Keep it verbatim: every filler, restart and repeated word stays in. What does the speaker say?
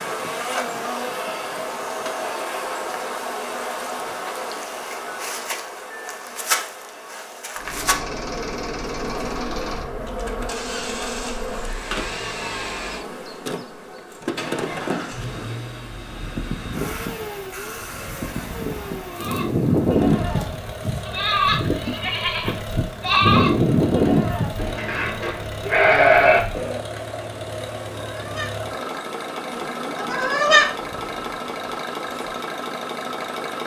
(no speech)